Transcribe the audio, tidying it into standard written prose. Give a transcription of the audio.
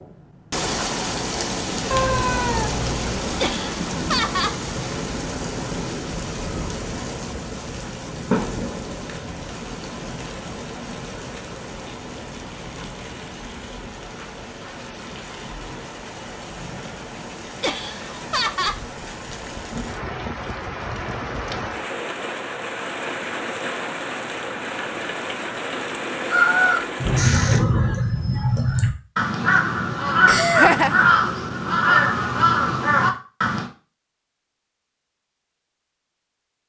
(no speech)